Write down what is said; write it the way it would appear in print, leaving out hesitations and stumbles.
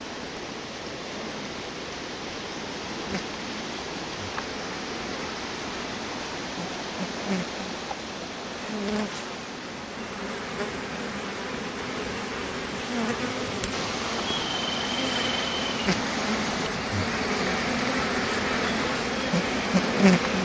(no speech)